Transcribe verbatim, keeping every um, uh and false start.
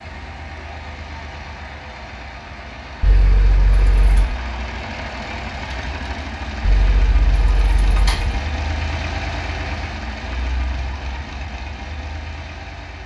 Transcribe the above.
(no speech)